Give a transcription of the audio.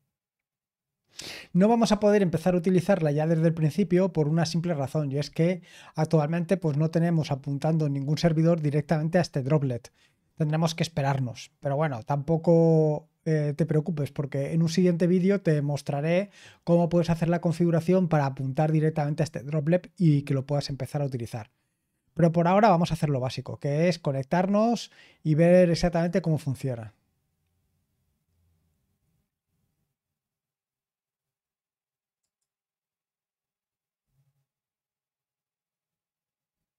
No vamos a poder empezar a utilizarla ya desde el principio por una simple razón, y es que actualmente pues no tenemos apuntando ningún servidor directamente a este droplet. Tendremos que esperarnos, pero bueno, tampoco te preocupes, porque en un siguiente vídeo te mostraré cómo puedes hacer la configuración para apuntar directamente a este droplet y que lo puedas empezar a utilizar. Pero por ahora vamos a hacer lo básico, que es conectarnos y ver exactamente cómo funciona.